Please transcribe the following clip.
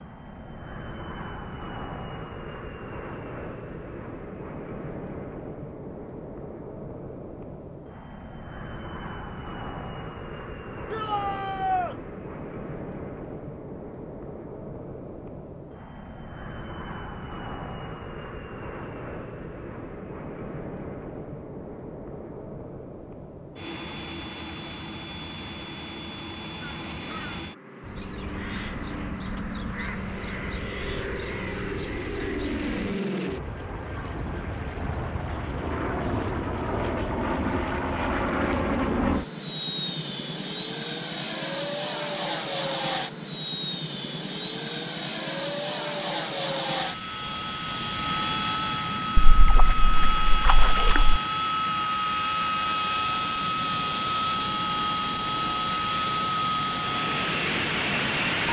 (no speech)